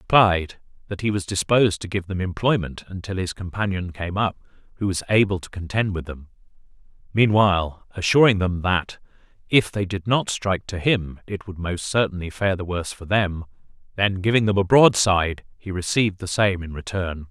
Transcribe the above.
replied that he was disposed to give them employment until his companion came up, who was able to contend with them. Meanwhile, assuring them that, if they did not strike to him, it would most certainly fare the worse for them, then giving them a broadside, he received the same in return.